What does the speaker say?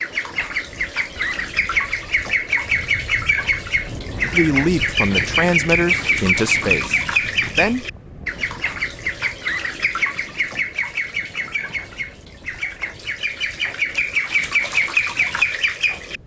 We leap from the transmitters into space. Then,